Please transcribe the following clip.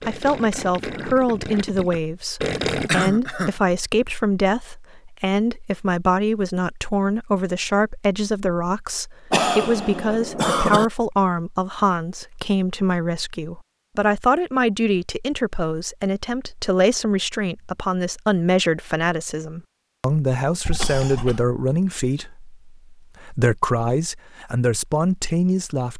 I felt myself hurled into the waves, and if I escaped from death, and if my body was not torn over the sharp edges of the rocks, it was because the powerful arm of Hans came to my rescue. But I thought it my duty to interpose and attempt to lay some restraint upon this unmeasured fanaticism. The house resounded with their running feet, their cries, and their spontaneous laughter.